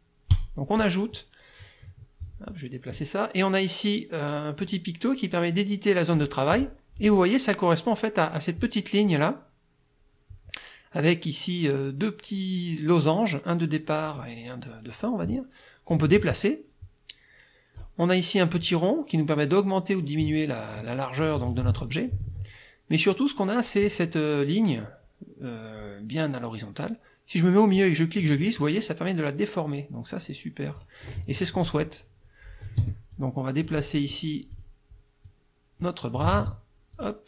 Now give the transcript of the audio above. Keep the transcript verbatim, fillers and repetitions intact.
Donc on ajoute, hop, je vais déplacer ça, et on a ici euh, un petit picto qui permet d'éditer la zone de travail, et vous voyez ça correspond en fait à, à cette petite ligne là, avec ici euh, deux petits losanges, un de départ et un de, de fin on va dire, qu'on peut déplacer. On a ici un petit rond qui nous permet d'augmenter ou de diminuer la, la largeur donc, de notre objet, mais surtout ce qu'on a c'est cette euh, ligne, euh, bien à l'horizontale. Si je me mets au milieu et que je clique, je glisse, vous voyez, ça permet de la déformer. Donc ça, c'est super. Et c'est ce qu'on souhaite. Donc on va déplacer ici notre bras. Hop.